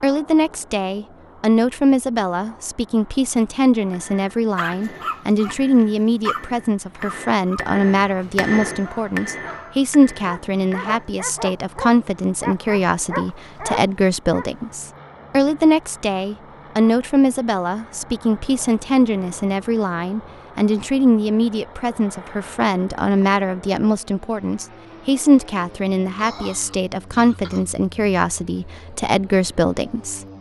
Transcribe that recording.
Early the next day, a note from Isabella, speaking peace and tenderness in every line, and entreating the immediate presence of her friend on a matter of the utmost importance, hastened Catherine in the happiest state of confidence and curiosity to Edgar's buildings. Early the next day, a note from Isabella, speaking peace and tenderness in every line, and entreating the immediate presence of her friend on a matter of the utmost importance, hastened Catherine in the happiest state of confidence and curiosity to Edgar's buildings.